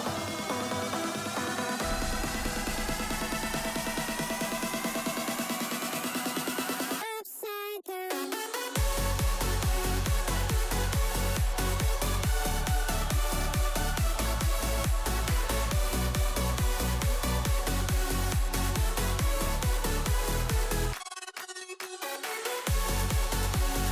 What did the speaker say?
(no speech)